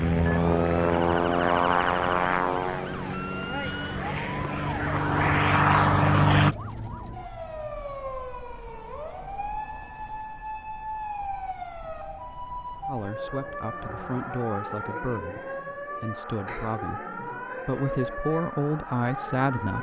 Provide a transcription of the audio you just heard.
Haller swept up to the front doors like a bird, and stood throbbing, but with his poor old eyes sad enough